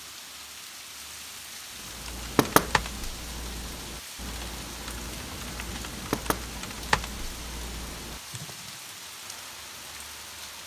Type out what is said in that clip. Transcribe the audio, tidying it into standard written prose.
(no speech)